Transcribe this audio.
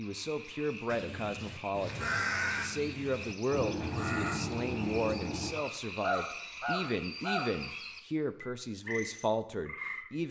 He was so purebred a cosmopolitan, the savior of the world because he had slain war and himself survived. Even, here Percy's voice faltered,